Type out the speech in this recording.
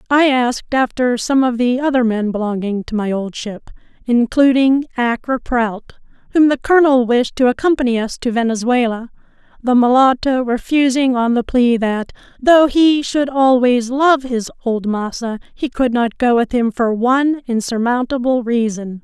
I asked after some of the other men belonging to my old ship, including Accra Prout, whom the colonel wished to accompany us to Venezuela, the mulatto refusing on the plea that, though he should always love his old massa, he could not go with him for one insurmountable reason.